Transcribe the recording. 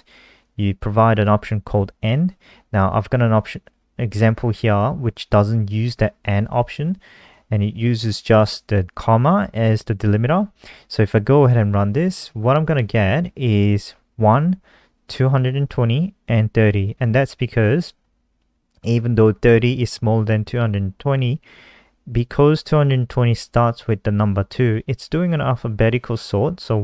you provide an option called AND. Now I've got an example here which doesn't use the AND option, and it uses just the comma as the delimiter. So if I go ahead and run this, what I'm going to get is 1, 220, and 30. And that's because even though 30 is smaller than 220, because 220 starts with the number 2, it's doing an alphabetical sort. So